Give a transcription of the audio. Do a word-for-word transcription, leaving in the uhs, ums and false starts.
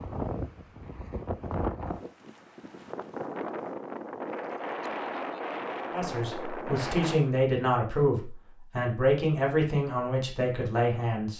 Professors whose teaching they did not approve, and breaking everything on which they could lay hands.